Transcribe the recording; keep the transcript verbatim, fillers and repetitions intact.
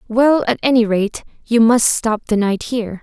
Well, at any rate, you must stop the night here.